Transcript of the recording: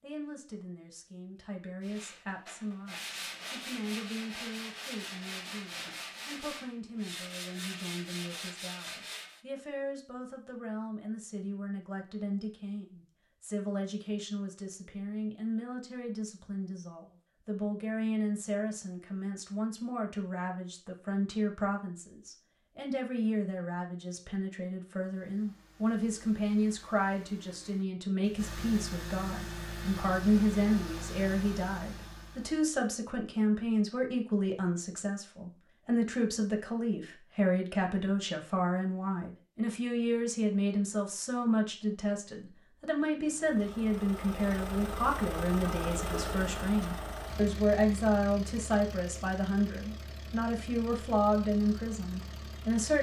They enlisted in their scheme Tiberius Apsinarch, who commanded the imperial fleet in the Aegean, and proclaimed him emperor when he joined them with his allies. The affairs both of the realm and the city were neglected and decaying. Civil education was disappearing, and military discipline dissolved. The Bulgarian and Saracen commenced once more to ravage the frontier provinces, and every year their ravages penetrated further in. One of his companions cried to Justinian to make his peace with God and pardon his enemies ere he died. The 2 subsequent campaigns were equally unsuccessful, and the troops of the Caliph harried Cappadocia far and wide. In a few years he had made himself so much detested that it might be said that he had been comparatively popular in the days of his first reign. Others were exiled to Cyprus by the hundred. Not a few were flogged and imprisoned. In a certain